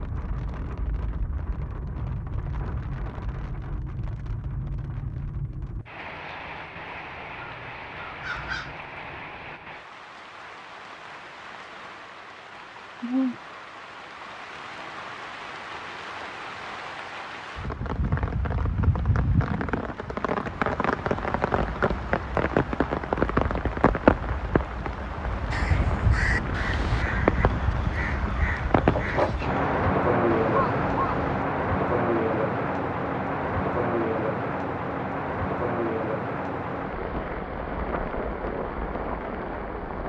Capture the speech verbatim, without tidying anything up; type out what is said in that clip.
Mm.